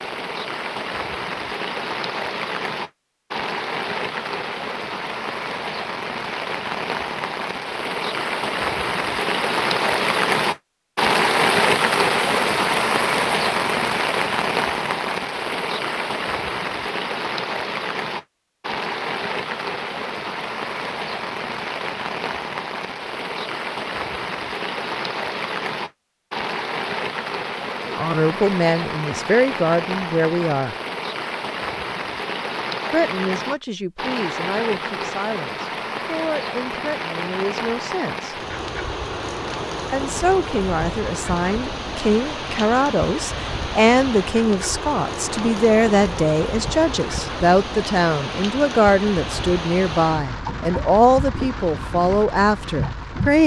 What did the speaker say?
Honorable men in this very garden where we are. Threaten as much as you please, and I will keep silence, for in threatening there is no sense. And so King Arthur assigned King Carados and the King of Scots to be there that day as judges, without the town, into a garden that stood nearby, and all the people follow after, praying